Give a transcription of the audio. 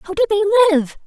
How did they live?